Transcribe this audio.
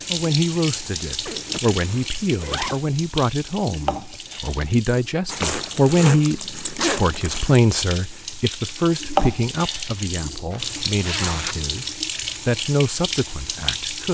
or when he roasted it, or when he peeled, or when he brought it home, or when he digested, or when he... For 'tis plain, sir, if the first picking up of the apple made it not his, that no subsequent act